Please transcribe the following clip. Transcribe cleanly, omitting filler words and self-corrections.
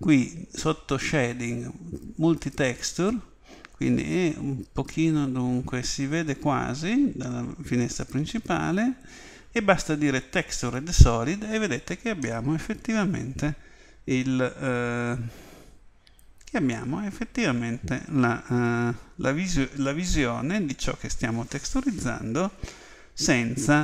qui sotto shading multitexture, quindi è un pochino, dunque si vede quasi dalla finestra principale, e basta dire textured solid e vedete che abbiamo effettivamente la visione di ciò che stiamo texturizzando senza